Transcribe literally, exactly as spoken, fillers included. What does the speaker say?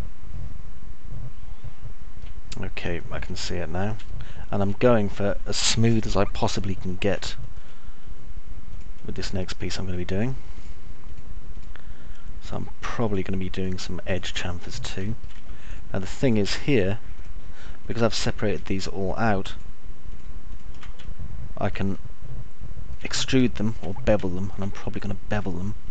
Okay, I can see it now, and I'm going for as smooth as I possibly can get with this next piece I'm going to be doing. So I'm probably going to be doing some edge chamfers too. Now the thing is here, because I've separated these all out, I can extrude them or bevel them, and I'm probably going to bevel them